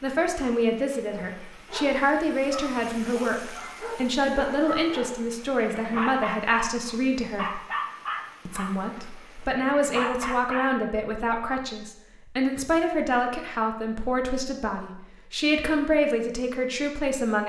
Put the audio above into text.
The first time we had visited her, she had hardly raised her head from her work, and showed but little interest in the stories that her mother had asked us to read to her. Somewhat, but now was able to walk around a bit without crutches, and in spite of her delicate health and poor twisted body, she had come bravely to take her true place among